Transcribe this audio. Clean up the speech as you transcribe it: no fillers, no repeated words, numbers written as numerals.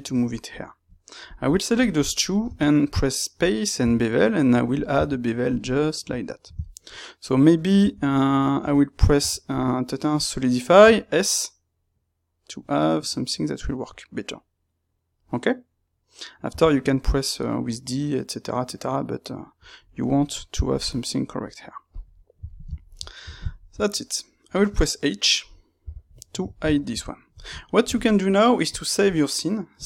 to move it here. I will select those two and press space and bevel, and I will add a bevel just like that. So maybe I will press solidify S to have something that will work better. Okay? After you can press with D, etc., etc., but you want to have something correct here. That's it. I will press H to hide this one. What you can do now is to save your scene.